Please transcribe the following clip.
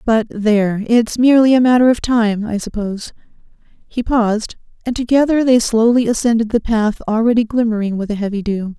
But there, it's merely a matter of time, I suppose." He paused, and together they slowly ascended the path already glimmering with a heavy dew.